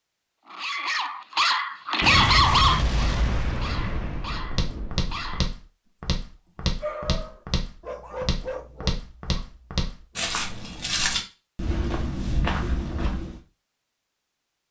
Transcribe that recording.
(no speech)